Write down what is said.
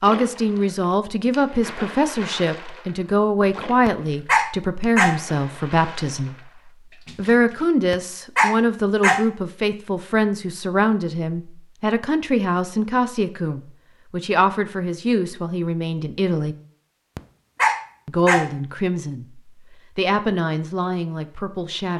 Augustine resolved to give up his professorship and to go away quietly to prepare himself for baptism. Verecundus, one of the little group of faithful friends who surrounded him, had a country house in Cassiacum, which he offered for his use while he remained in Italy. Gold and crimson, the Apennines lying like purple shadows.